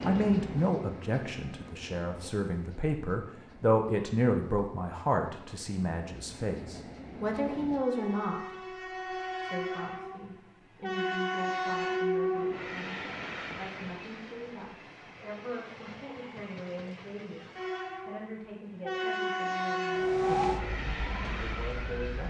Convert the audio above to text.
I made no objection to the sheriff serving the paper, though it nearly broke my heart to see Madge's face. Whether he knows or not, said Foxy, in his usual quiet and nervous tone, that's nothing to do about. Their work completely carried away in the ladies had undertaken to get everything ready.